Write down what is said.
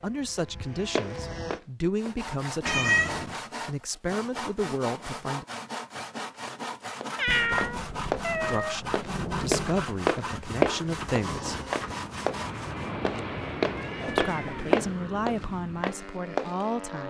Under such conditions, doing becomes a triumph, an experiment with the world to find construction, discovery of the connection of things. Subscribe, please, and rely upon my support at all times.